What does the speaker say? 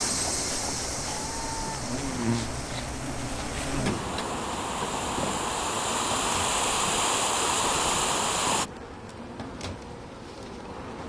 (no speech)